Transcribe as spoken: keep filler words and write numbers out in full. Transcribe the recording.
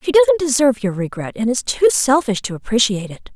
He doesn't deserve your regret and is too selfish to appreciate it.